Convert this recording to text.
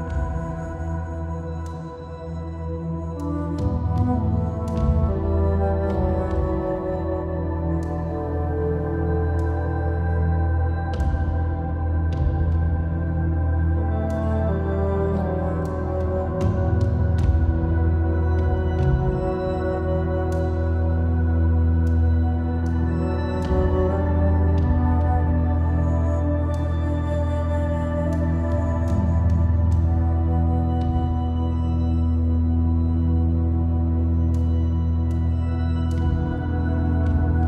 (no speech)